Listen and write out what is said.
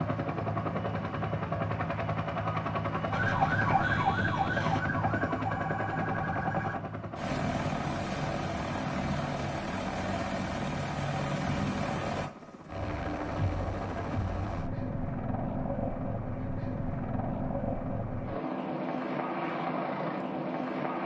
(no speech)